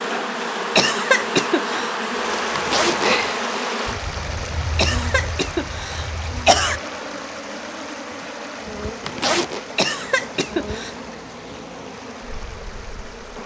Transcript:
(no speech)